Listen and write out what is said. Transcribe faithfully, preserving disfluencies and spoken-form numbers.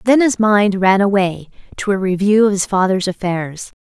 Then his mind ran away to a review of his father's affairs.